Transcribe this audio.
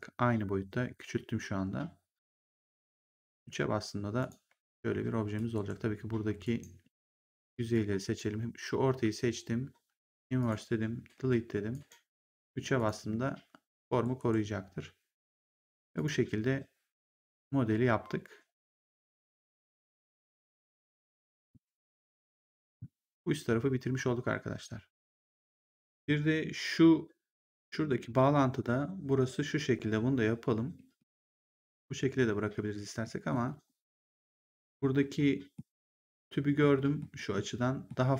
aynı boyutta küçülttüm şu anda. 3'e bastığımda da şöyle bir objemiz olacak. Tabii ki buradaki yüzeyleri seçelim. Şu ortayı seçtim. Inverse dedim. Delete dedim. 3'e bastığımda formu koruyacaktır. Ve bu şekilde modeli yaptık. Bu üst tarafı bitirmiş olduk arkadaşlar. Bir de şuradaki bağlantıda burası şu şekilde, bunu da yapalım. Bu şekilde de bırakabiliriz istersek ama buradaki tübü gördüm şu açıdan. Daha